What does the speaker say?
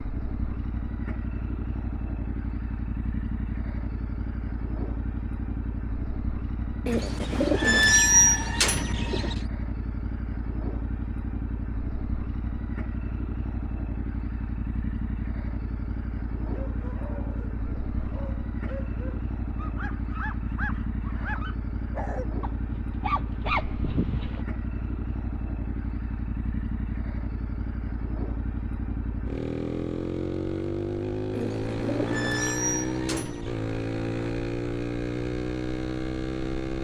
(no speech)